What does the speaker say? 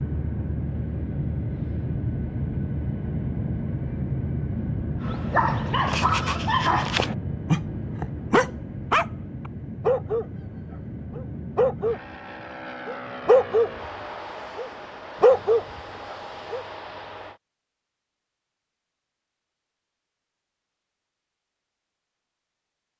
(no speech)